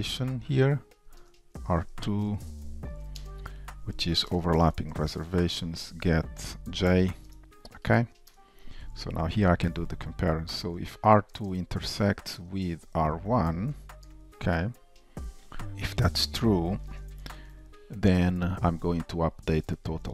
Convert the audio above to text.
here R2, which is overlapping reservations, get J. Okay, so now here I can do the comparison. So if R2 intersects with R1, okay, if that's true, then I'm going to update the total